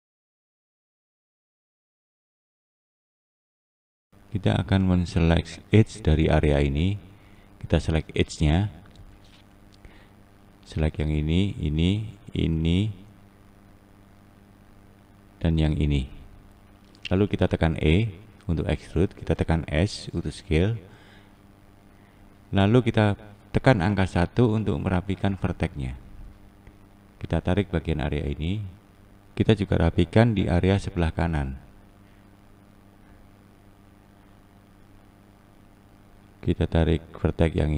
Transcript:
Kita akan men-select edge dari area ini. Kita select edge-nya. Select yang ini, dan yang ini. Lalu kita tekan E untuk extrude, kita tekan S untuk scale. Lalu kita tekan angka 1 untuk merapikan vertex-nya. Kita tarik bagian area ini. Kita juga rapikan di area sebelah kanan. Kita tarik vertex yang